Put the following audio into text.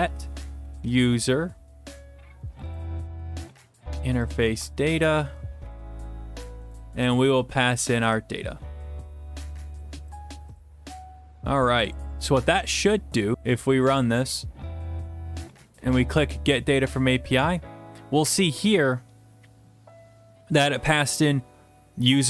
user interface data, and we will pass in our data. All right, so what that should do, if we run this and we click get data from API, we'll see here that it passed in user